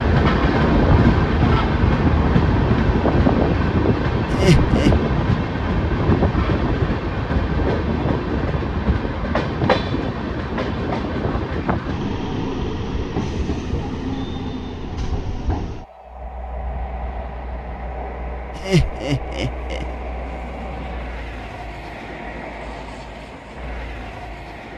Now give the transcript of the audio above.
(no speech)